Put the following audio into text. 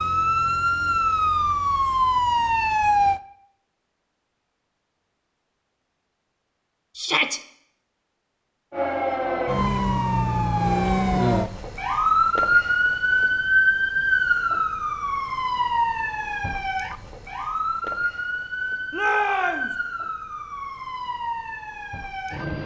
Shit!